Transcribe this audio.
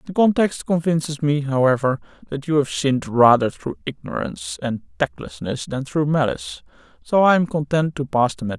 The context convinces me, however, that you have sinned rather through ignorance and tactlessness than through malice, so I am content to pass the matter